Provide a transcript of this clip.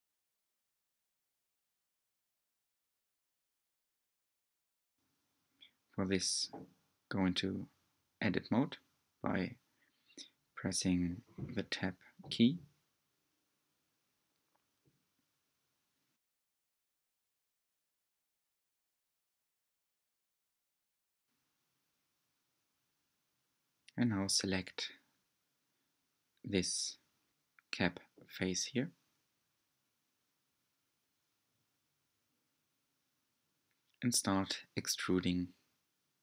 For this, go into Edit mode by pressing the Tab key. And now select this cap face here. And start extruding